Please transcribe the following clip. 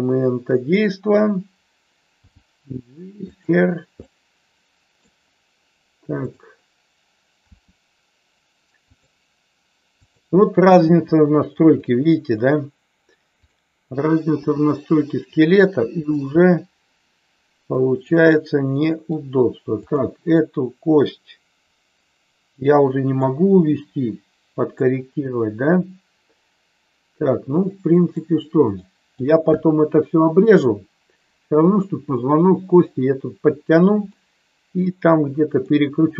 Моментодейство. Зифер. Так. Вот разница в настройке, видите, да? Разница в настройке скелета, и уже получается неудобство. Так, эту кость я уже не могу увести, подкорректировать, да? Так, ну, в принципе, что? Я потом это все обрежу. Все равно, что позвонок кости я тут подтяну и там где-то перекручу.